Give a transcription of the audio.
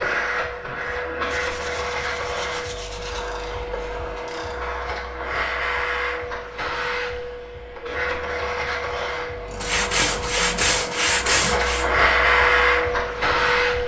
(no speech)